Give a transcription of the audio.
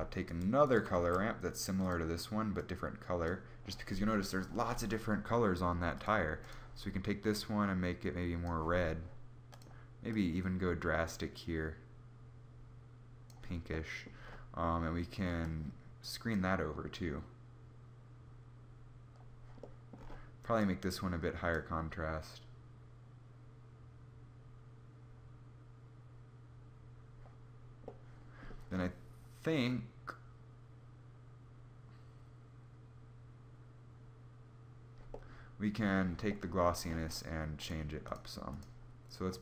I'll take another color ramp that's similar to this one but different color, just because you notice there's lots of different colors on that tire. So we can take this one and make it maybe more red, maybe even go drastic here, pinkish, and we can screen that over too. Probably make this one a bit higher contrast. Then I think we can take the glossiness and change it up some. So let's